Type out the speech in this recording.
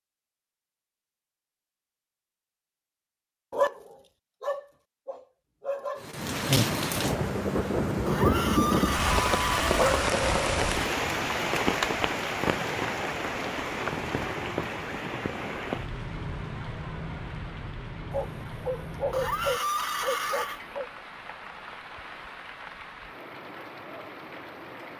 (no speech)